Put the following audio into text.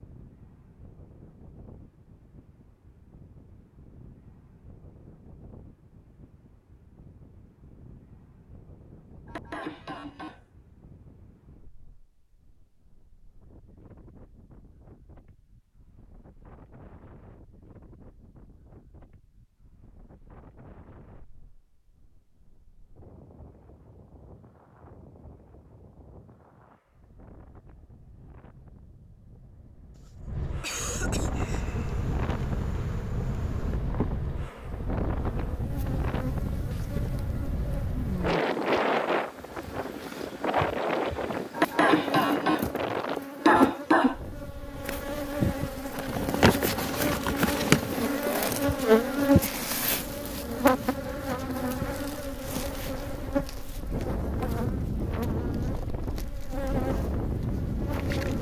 (no speech)